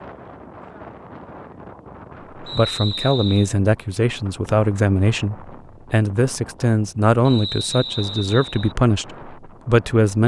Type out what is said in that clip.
but from calumnies and accusations without examination, and this extends not only to such as deserve to be punished, but to as many